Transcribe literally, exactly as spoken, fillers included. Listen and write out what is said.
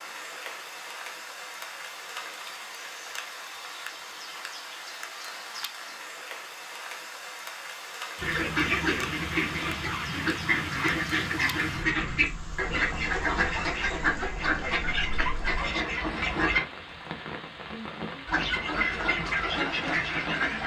(no speech)